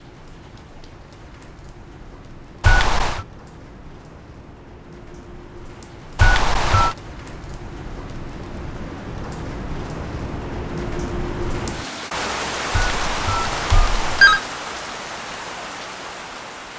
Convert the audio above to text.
(no speech)